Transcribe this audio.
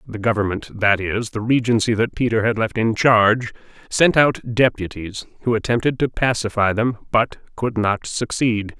The government, that is, the regency that Peter had left in charge, sent out deputies who attempted to pacify them, but could not succeed.